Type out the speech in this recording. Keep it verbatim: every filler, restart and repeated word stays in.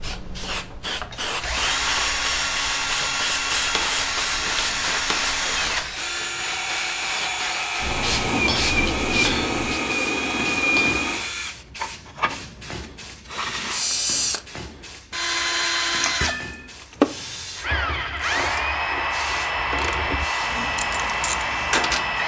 (no speech)